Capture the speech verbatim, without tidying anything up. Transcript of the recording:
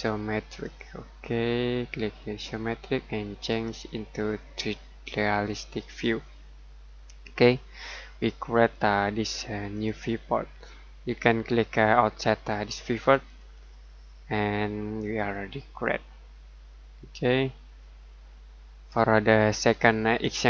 Geometric. Okay, click here geometric and change into three realistic view. Okay, we create uh, this uh, new viewport. You can click uh, outside uh, this viewport and we are already create. Okay, for the second uh, example